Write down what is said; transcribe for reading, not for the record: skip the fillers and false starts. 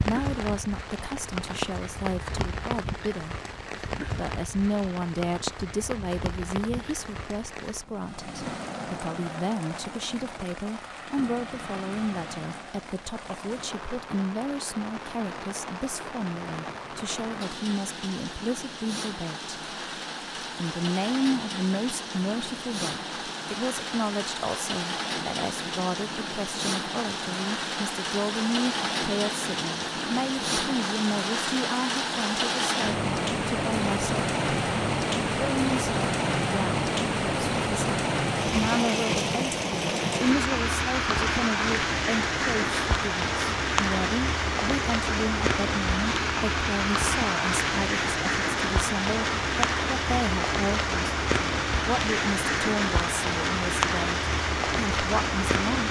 Now it was not the custom to show a slave to all the bidder, but as no one dared to disobey the vizier, his request was granted. The Caliph then took a sheet of paper and wrote the following letter, at the top of which he put in very small characters this formula, to show that he must be implicitly obeyed. In the name of the most merciful God. It was acknowledged also that as regarded the question of oratory, Mr. Daubeny failed signally. May it please your Majesty, I have granted a servant to buy myself throwing himself on the ground with his hand. Commander will defend him. The miserable slave was upon a view and craved forgiveness. Ready, re-entering at that moment, they clearly saw, in spite of his efforts to dissemble, that what they had heard was. What did Mr. Turnbull say in this event? And what Mr. Monk?